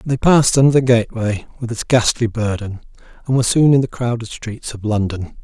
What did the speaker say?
They passed under the gateway with its ghastly burden, and were soon in the crowded streets of London.